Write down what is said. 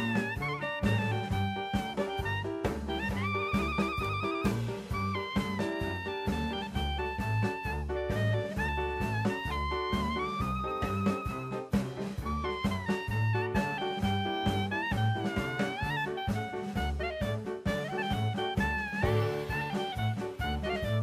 (no speech)